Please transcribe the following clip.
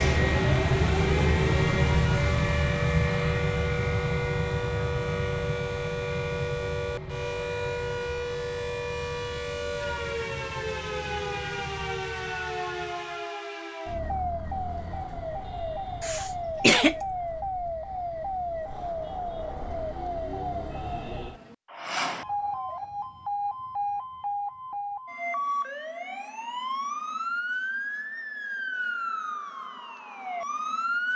(no speech)